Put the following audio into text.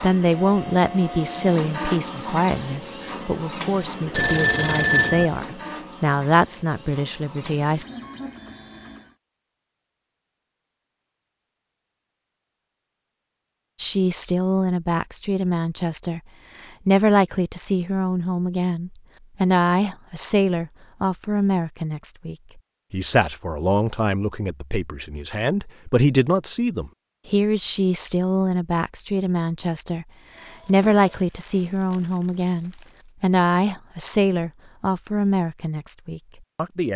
Then they won't let me be silly in peace and quietness, but will force me to be as wise as they are. Now that's not British liberty, I She's still in a back street of Manchester, never likely to see her own home again, and I, a sailor, off for America next week. He sat for a long time looking at the papers in his hand, but he did not see them. Here is she still in a back street of Manchester, never likely to see her own home again, and I, a sailor, off for America next week. The